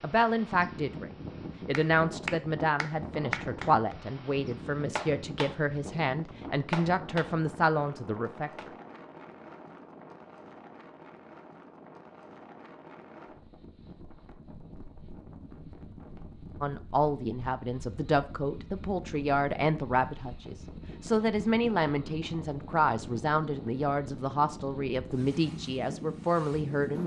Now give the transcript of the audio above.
A bell in fact did ring. It announced that Madame had finished her toilette and waited for Monsieur to give her his hand and conduct her from the salon to the refectory. On all the inhabitants of the Dovecote, the poultry yard, and the rabbit hutches, so that as many lamentations and cries resounded in the yards of the hostelry of the Medici as were formerly heard in